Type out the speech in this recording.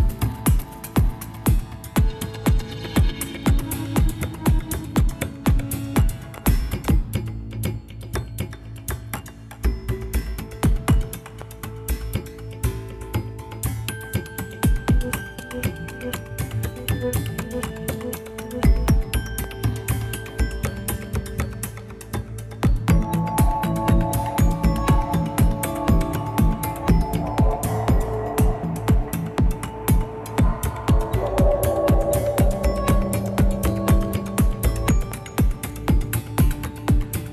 (no speech)